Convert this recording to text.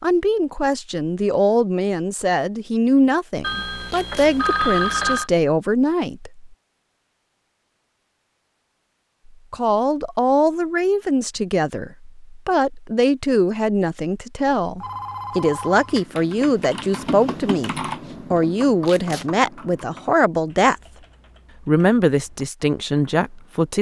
On being questioned, the old man said he knew nothing, but begged the prince to stay overnight. Called all the ravens together, but they too had nothing to tell. "It is lucky for you that you spoke to me, or you would have met with a horrible death." Remember this distinction, Jack, for 'tis